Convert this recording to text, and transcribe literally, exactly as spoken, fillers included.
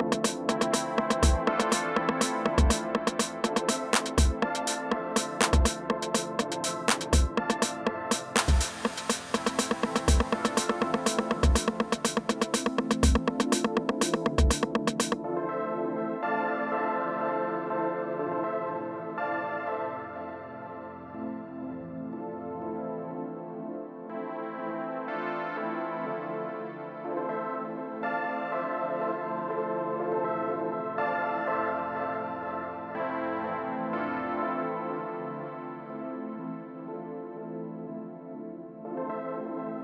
(no speech)